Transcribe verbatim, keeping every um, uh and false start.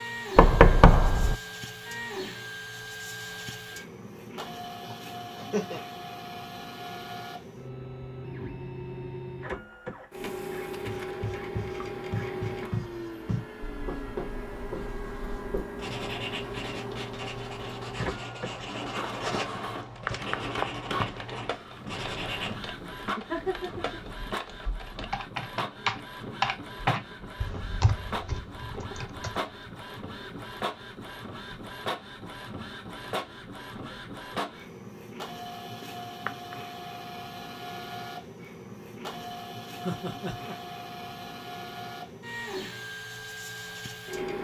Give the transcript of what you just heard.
Ha ha ha.